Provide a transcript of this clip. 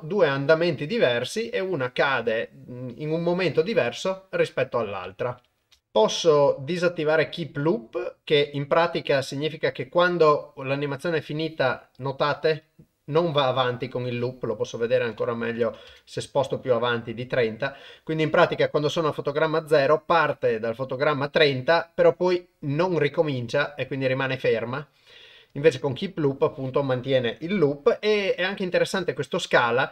due andamenti diversi e una cade in un momento diverso rispetto all'altra. Posso disattivare Keep Loop, che in pratica significa che quando l'animazione è finita, notate, non va avanti con il loop, lo posso vedere ancora meglio se sposto più avanti di 30, quindi in pratica quando sono a fotogramma 0 parte dal fotogramma 30, però poi non ricomincia e quindi rimane ferma. Invece con Keep Loop appunto mantiene il loop, e è anche interessante questo scala